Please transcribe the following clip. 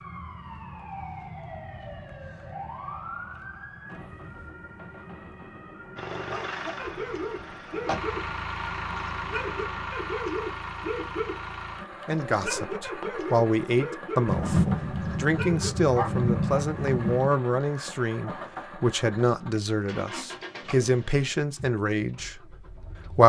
And gossiped while we ate a mouthful, drinking still from the pleasantly warm running stream which had not deserted us. His impatience and rage,